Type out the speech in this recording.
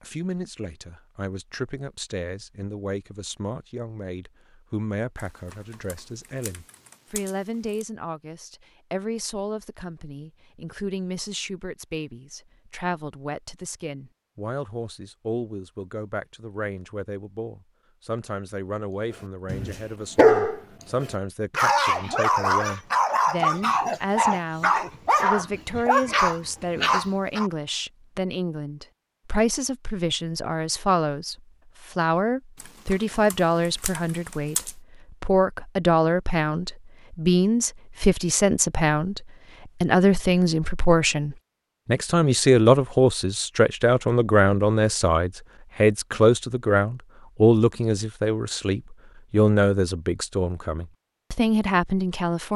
A few minutes later, I was tripping upstairs in the wake of a smart young maid whom Mayor Packard had addressed as Ellen. For 11 days in August, every soul of the company, including Mrs. Schubert's babies, travelled wet to the skin. Wild horses always will go back to the range where they were born. Sometimes they run away from the range ahead of a storm. Sometimes they're captured and taken away. Then, as now, it was Victoria's boast that it was more English than England. Prices of provisions are as follows. Flour, $35 per hundredweight. Pork, $1 a pound. Beans, 50 cents a pound. And other things in proportion. Next time you see a lot of horses stretched out on the ground on their sides, heads close to the ground, all looking as if they were asleep, you'll know there's a big storm coming. The thing had happened in California.